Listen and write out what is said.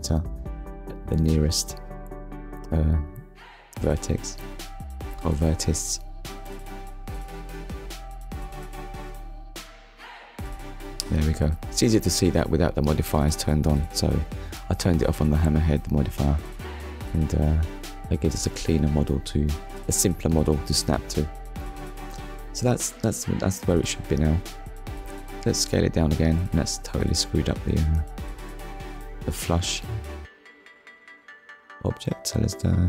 the nearest vertex or vertices. There we go. It's easier to see that without the modifiers turned on, so I turned it off on the hammerhead modifier, and that gives us a cleaner model, a simpler model to snap to. So that's where it should be now. Let's scale it down again, and that's totally screwed up the flush object. So let's